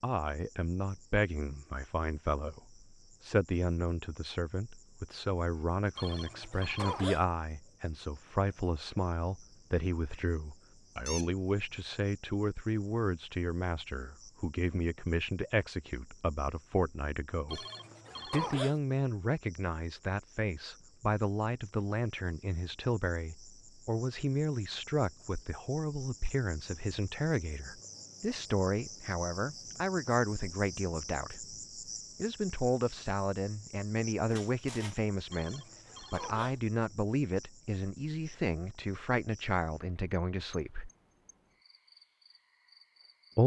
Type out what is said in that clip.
"I am not begging, my fine fellow," said the unknown to the servant, with so ironical an expression of the eye, and so frightful a smile, that he withdrew. "I only wish to say 2 or 3 words to your master, who gave me a commission to execute about a fortnight ago." Did the young man recognize that face by the light of the lantern in his tilbury, or was he merely struck with the horrible appearance of his interrogator? This story, however, I regard with a great deal of doubt. It has been told of Saladin and many other wicked and famous men, but I do not believe it is an easy thing to frighten a child into going to sleep.